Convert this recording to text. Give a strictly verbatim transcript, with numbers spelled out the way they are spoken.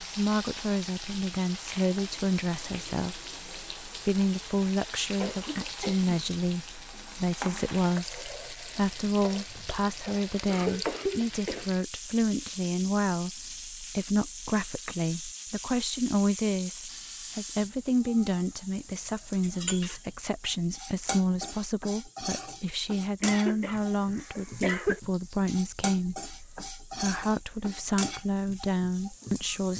Margaret rose up and began slowly to undress herself, feeling the full luxury of acting leisurely. Late as it was, after all the past hurry of the day, Edith wrote fluently and well, if not graphically. The question always is, has everything been done to make the sufferings of these exceptions as small as possible? But if she had known how long it would be before the brightness came, her heart would have sunk low down on shores